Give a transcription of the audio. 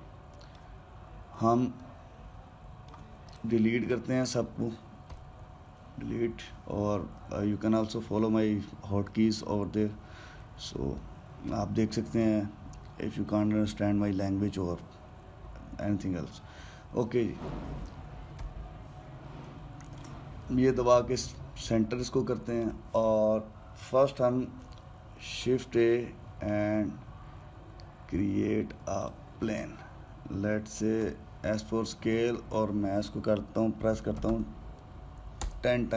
हम डिलीट करते हैं सबको, डिलीट, और you can also follow my hot keys over there. सो आप देख सकते हैं if you can't understand my language और एनीथिंग एल्स। ओके, ये दबा के सेंटर इसको करते हैं और फर्स्ट हम shift A and create a plane, let's say S for scale, और मैं इसको करता हूँ, प्रेस करता हूँ 10 टाइम।